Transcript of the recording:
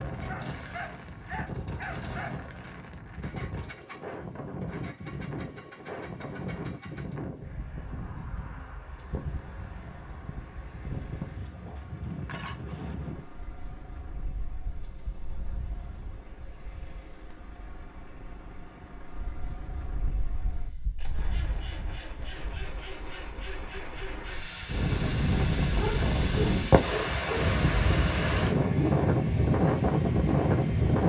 (no speech)